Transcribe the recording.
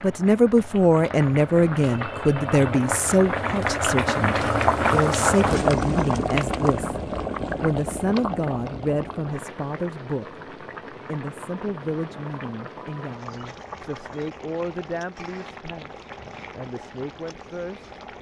But never before and never again could there be so heart-searching or sacred a reading as this, when the Son of God read from his Father's book in the simple village meeting in Galilee. The snake o'er the damp leaves passed, and the snake went first,